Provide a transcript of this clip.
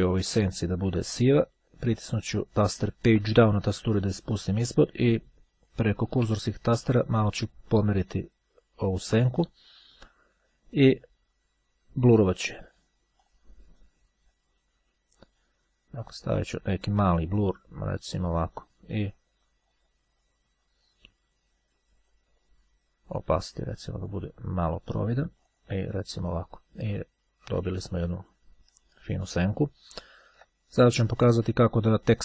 ovoj senci da bude siva, pritisnut ću taster Page Down na tasturi da je spustim ispod i preko kurzorskih tastera malo ću pomeriti ovu senku i blurovat ću. Dakle, stavit ću neki mali blur, recimo ovako, i opacity, recimo da bude malo providan, i recimo ovako, i dobili smo jednu finu senku. Sada ću vam pokazati kako da tekst